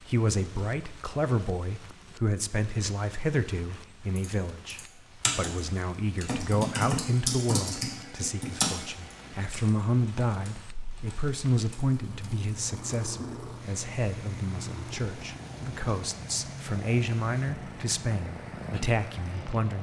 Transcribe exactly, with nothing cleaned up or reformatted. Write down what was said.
He was a bright, clever boy who had spent his life hitherto in a village, but was now eager to go out into the world to seek his fortune. After Muhammad died, a person was appointed to be his successor as head of the Muslim Church. The coasts from Asia Minor to Spain, attacking and plundering